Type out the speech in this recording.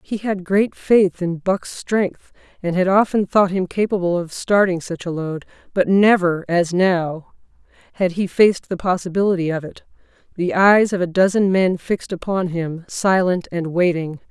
He had great faith in Buck's strength and had often thought him capable of starting such a load, but never, as now, had he faced the possibility of it. The eyes of a dozen men fixed upon him, silent and waiting.